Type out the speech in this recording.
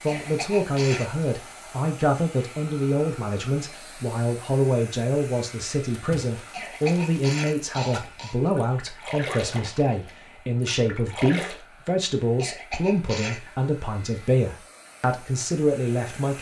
From the talk I overheard, I gathered that under the old management, while Holloway Jail was the city prison, all the inmates had a blowout on Christmas Day, in the shape of beef, vegetables, plum pudding and a pint of beer. I had considerately left my